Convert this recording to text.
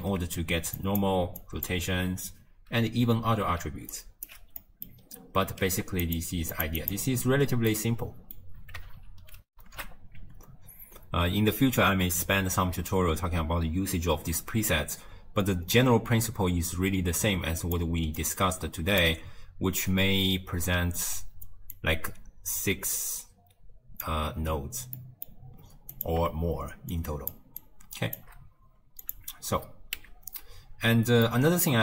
order to get normal, rotations, and even other attributes. But basically this is the idea. This is relatively simple. In the future, I may spend some tutorial talking about the usage of these presets, but the general principle is really the same as what we discussed today, which may present like 6 nodes or more in total. Okay. So, and another thing